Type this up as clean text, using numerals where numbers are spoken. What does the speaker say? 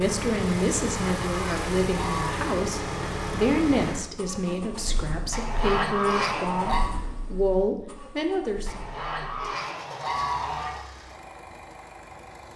Mr. and Mrs. Nebula are living in a house. Their nest is made of scraps of paper, cloth, wool, and others.